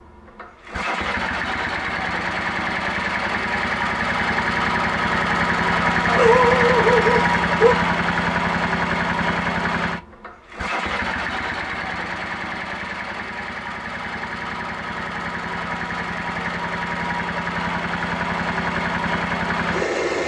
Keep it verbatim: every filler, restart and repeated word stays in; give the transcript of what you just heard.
(no speech)